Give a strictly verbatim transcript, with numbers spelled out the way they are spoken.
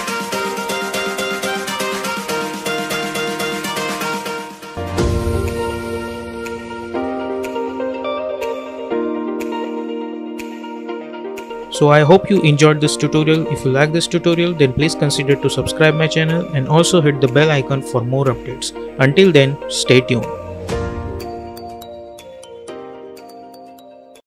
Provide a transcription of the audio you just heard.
So I hope you enjoyed this tutorial. If you like this tutorial, then please consider to subscribe my channel and also hit the bell icon for more updates. Until then, stay tuned.